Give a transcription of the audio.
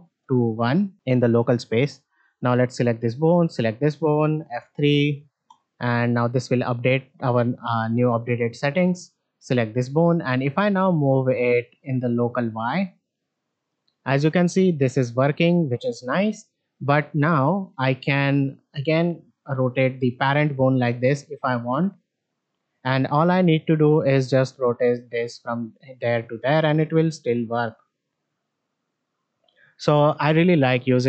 to 1 in the local space. Now let's select this bone, F3, and now this will update our new updated settings. Select this bone, and if I now move it in the local Y, as you can see, this is working, which is nice. But now I can again rotate the parent bone like this if I want, and all I need to do is just rotate this from there to there and it will still work. So I really like using